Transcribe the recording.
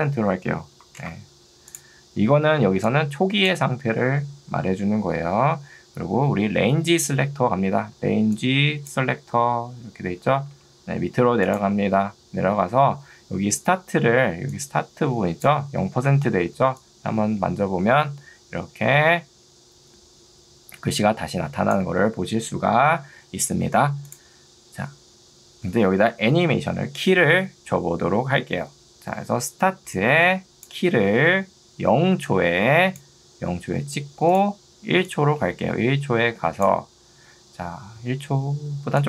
들어갈게요. 네. 이거는 여기서는 초기의 상태를 말해주는 거예요. 그리고 우리 레인지 셀렉터 갑니다. 레인지 셀렉터 이렇게 돼 있죠. 네, 밑으로 내려갑니다. 내려가서 여기 스타트를 여기 스타트 부분 있죠. 0% 돼 있죠. 한번 만져보면 이렇게 글씨가 다시 나타나는 것을 보실 수가 있습니다. 자, 근데 여기다 애니메이션을 키를 줘보도록 할게요. 자, 그래서 스타트에 키를 0초에 찍고 1초로 갈게요. 1초에 가서 자, 1초보단